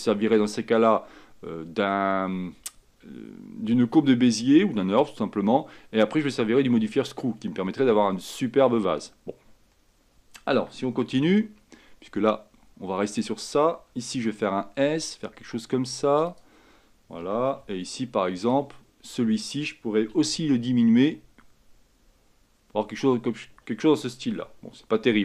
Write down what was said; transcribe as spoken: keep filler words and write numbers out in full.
Il servirait dans ces cas-là euh, d'un... d'une courbe de Bézier ou d'un Herbst tout simplement, et après je me servirai du modifier Screw qui me permettrait d'avoir un superbe vase. Bon. Alors si on continue, puisque là on va rester sur ça, ici je vais faire un S, faire quelque chose comme ça, voilà, et ici par exemple celui-ci je pourrais aussi le diminuer pour avoir quelque chose, quelque chose dans ce style là. Bon, c'est pas terrible.